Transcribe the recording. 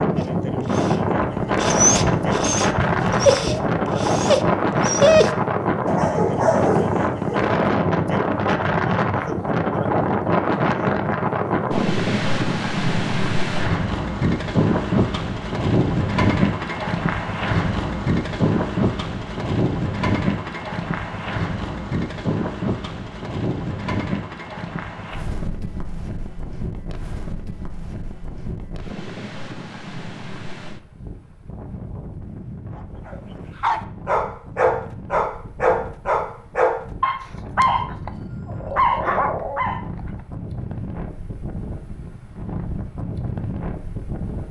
(no speech)